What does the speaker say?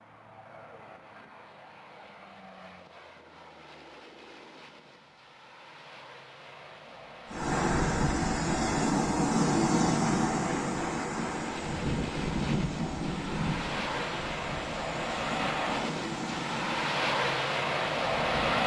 (no speech)